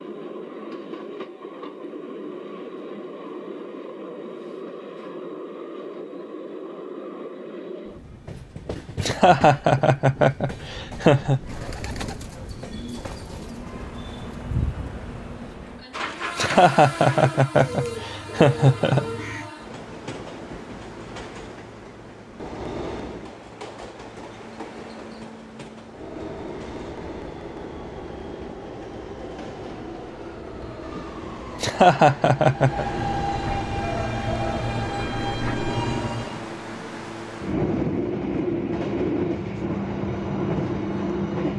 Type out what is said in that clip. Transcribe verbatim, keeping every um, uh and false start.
(no speech)